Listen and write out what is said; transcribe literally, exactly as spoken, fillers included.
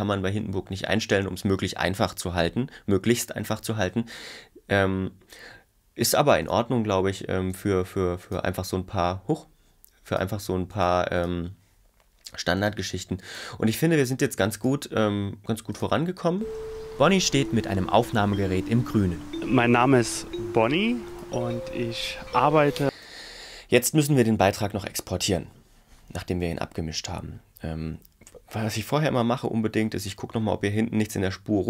kann man bei Hindenburg nicht einstellen, um es möglichst einfach zu halten, möglichst einfach zu halten. Ähm, ist aber in Ordnung, glaube ich, ähm, für, für, für einfach so ein paar, huch, für einfach so ein paar ähm, Standardgeschichten. Und ich finde, wir sind jetzt ganz gut, ähm, ganz gut vorangekommen. Bonnie steht mit einem Aufnahmegerät im Grünen. Mein Name ist Bonnie und ich arbeite... Jetzt müssen wir den Beitrag noch exportieren, nachdem wir ihn abgemischt haben. Ähm, was ich vorher immer mache unbedingt, ist, ich gucke nochmal, ob hier hinten nichts in der Spur